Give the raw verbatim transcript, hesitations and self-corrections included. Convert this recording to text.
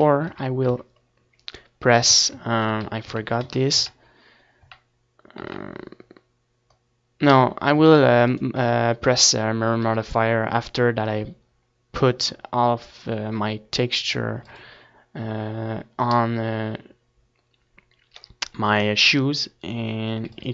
or I will press, um, I forgot this, um, no, I will um, uh, press uh, mirror modifier after that I put all of uh, my texture uh, on uh, my shoes, and it